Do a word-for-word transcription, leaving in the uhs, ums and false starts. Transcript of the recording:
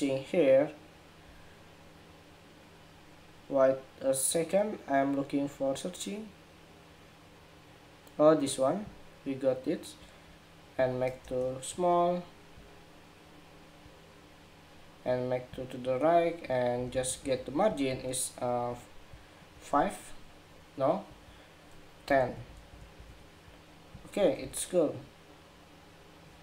here. Wait a second, I am looking for searching. Oh, this one, we got it. And make to small. And make to to the right, and just get the margin is uh, five, no, ten. Okay, it's good.